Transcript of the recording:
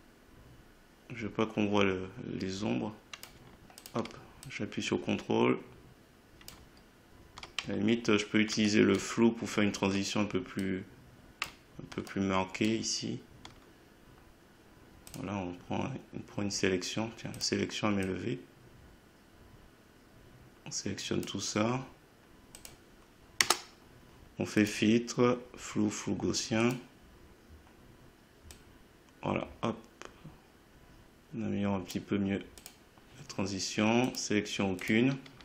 Je veux pas qu'on voit les ombres. Hop, j'appuie sur CTRL. À la limite, je peux utiliser le flou pour faire une transition un peu plus marquée ici. Voilà, on prend une sélection. Tiens, la sélection à main levée. On sélectionne tout ça. On fait filtre, flou gaussien. Voilà, hop. On améliore un petit peu mieux la transition. Sélection aucune.